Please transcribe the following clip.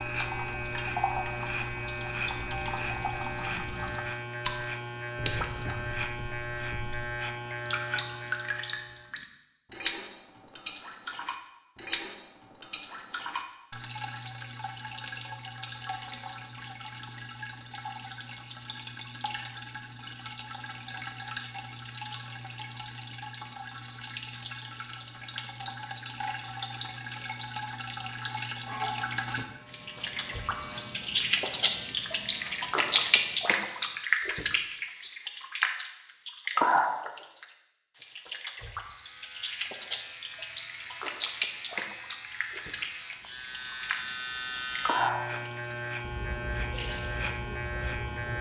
(no speech)